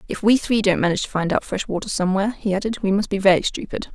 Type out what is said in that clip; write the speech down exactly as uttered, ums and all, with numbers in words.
If we three don't manage to find out fresh water somewhere, he added, we must be very stupid.